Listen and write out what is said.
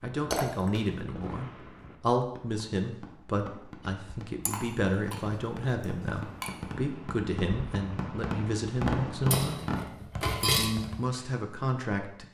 I don't think I'll need him anymore. I'll miss him, but I think it would be better if I don't have him now. Be good to him and let me visit him once in a while. You must have a contract